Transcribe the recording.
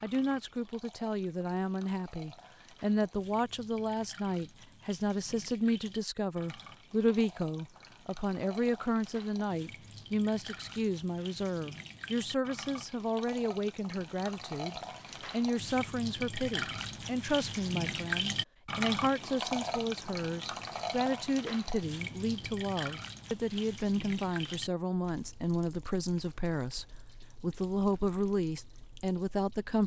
I do not scruple to tell you that I am unhappy, and that the watch of the last night has not assisted me to discover Ludovico. Upon every occurrence of the night you must excuse my reserve. Your services have already awakened her gratitude, and your sufferings her pity. And trust me, my friend, in a heart so sensible as hers, gratitude and pity lead to love." That he had been confined for several months in one of the prisons of Paris, with little hope of release, and without the comfort